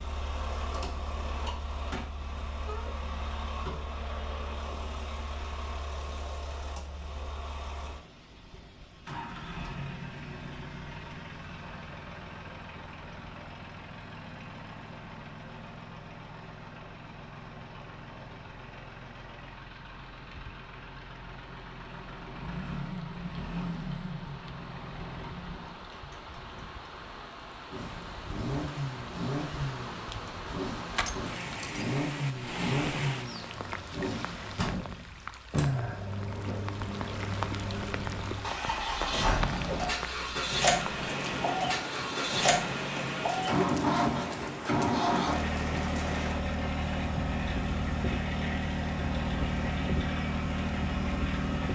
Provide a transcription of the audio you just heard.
(no speech)